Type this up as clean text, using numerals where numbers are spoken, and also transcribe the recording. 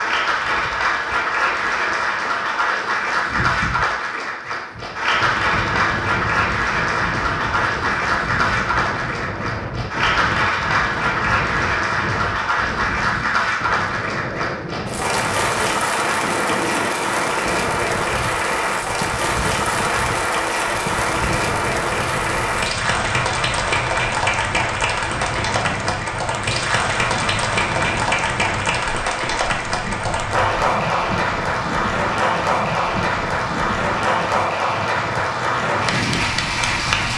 (no speech)